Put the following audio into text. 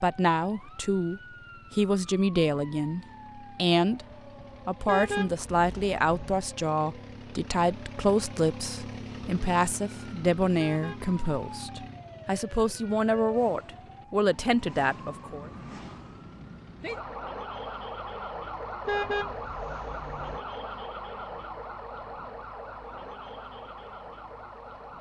But now, too, he was Jimmie Dale again, and, apart from the slightly outthrust jaw, the tight, closed lips, impassive, debonair, composed. I suppose he won a reward. We'll attend to that, of course. Hey.